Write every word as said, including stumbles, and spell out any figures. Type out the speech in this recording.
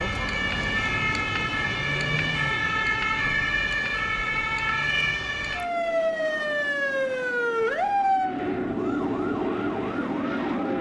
(no speech)